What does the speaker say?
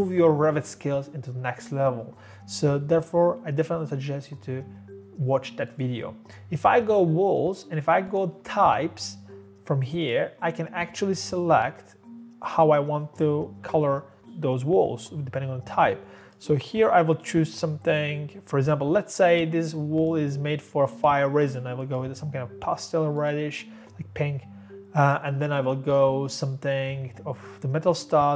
move your Revit skills into the next level. So therefore, I definitely suggest you to watch that video. If I go walls and if I go types from here, I can actually select how I want to color those walls depending on the type. So here I will choose something, for example, let's say this wall is made for a fire resin. I will go with some kind of pastel reddish, like pink, and then I will go something of the metal style.